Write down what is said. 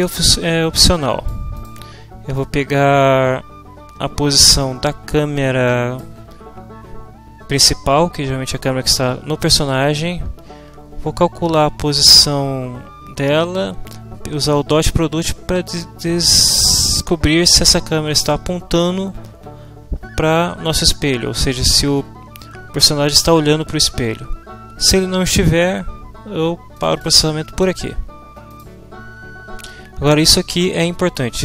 é opcional. Eu vou pegar a posição da câmera principal, que geralmente é a câmera que está no personagem. Vou calcular a posição dela, usar o Dot Product para descobrir se essa câmera está apontando para nosso espelho, ou seja, se o personagem está olhando para o espelho. Se ele não estiver, eu paro o processamento por aqui. Agora isso aqui é importante.